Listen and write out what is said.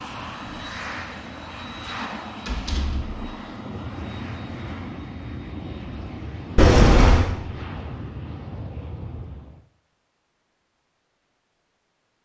(no speech)